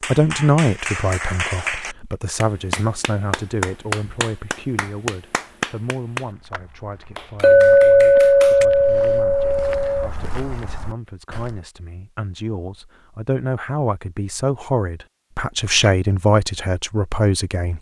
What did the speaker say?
"I don't deny it," replied Pencroft, "but the savages must know how to do it, or employ a peculiar wood, for more than once I have tried to get fire in that way, but I could never manage it. After all Mrs. Mumford's kindness to me, and yours, I don't know how I could be so horrid." A patch of shade invited her to repose again.